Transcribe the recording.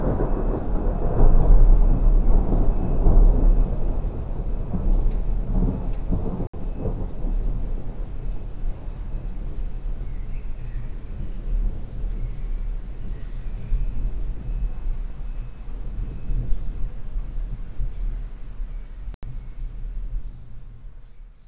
(no speech)